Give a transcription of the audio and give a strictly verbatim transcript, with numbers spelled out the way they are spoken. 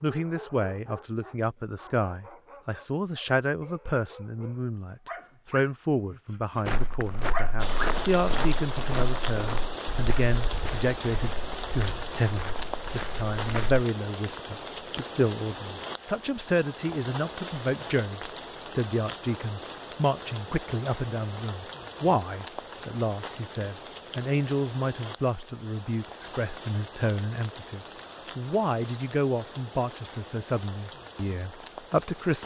Looking this way, after looking up at the sky, I saw the shadow of a person in the moonlight, thrown forward from behind the corner of the house. The Archdeacon took another turn, and again ejaculated, "Good heavens!" this time in a very low whisper, but still audible. "Such absurdity is enough to provoke Job," said the Archdeacon, marching quickly up and down the room. "Why?" at last he said, and angels might have blushed at the rebuke expressed in his tone and emphasis. "Why did you go off from Barchester so suddenly?" "Yeah, up to Christmas.